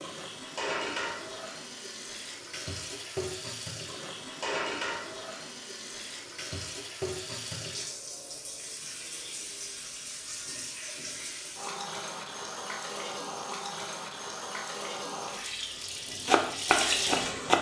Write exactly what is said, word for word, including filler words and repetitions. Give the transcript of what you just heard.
(no speech)